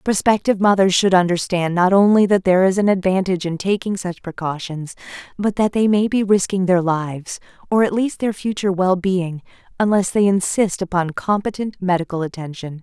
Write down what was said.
Prospective mothers should understand not only that there is an advantage in taking such precautions, but that they may be risking their lives, or at least their future well-being, unless they insist upon competent medical attention.